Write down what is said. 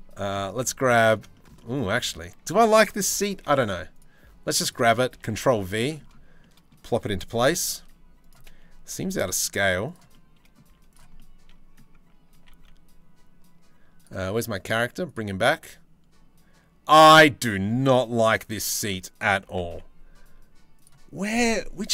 Let's grab... Ooh, actually. Do I like this seat? I don't know. Let's just grab it. Control V. Plop it into place. Seems out of scale. Where's my character? Bring him back. I do not like this seat at all. Which